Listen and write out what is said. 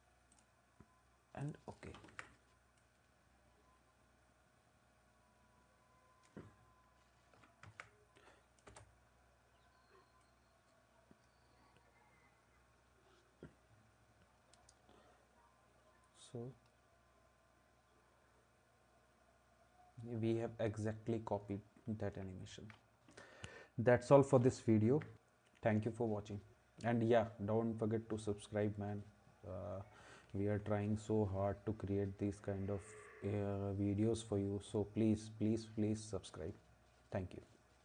and OK. So we have exactly copied that animation. That's all for this video. Thank you for watching, and yeah, don't forget to subscribe, man. We are trying so hard to create these kind of videos for you, so please subscribe. Thank you.